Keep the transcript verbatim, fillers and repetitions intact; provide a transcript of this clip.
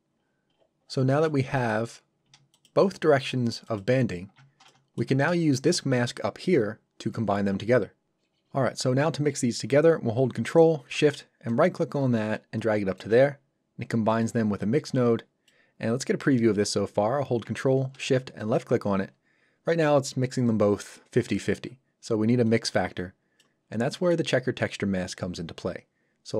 So now that we have both directions of banding, we can now use this mask up here to combine them together. Alright, so now to mix these together, we'll hold Control, Shift, and right click on that and drag it up to there. And it combines them with a mix node. And let's get a preview of this so far. I'll hold Control, Shift, and left click on it. Right now it's mixing them both fifty fifty. So we need a mix factor. And that's where the checker texture mask comes into play. So